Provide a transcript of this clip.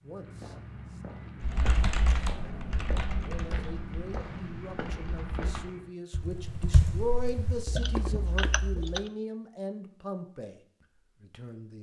once. There was a great eruption of Vesuvius which destroyed the cities of Herculaneum and Pompeii, returned the